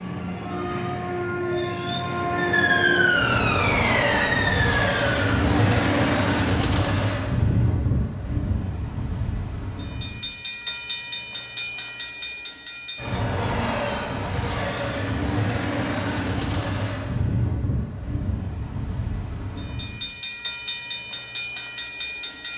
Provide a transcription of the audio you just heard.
(no speech)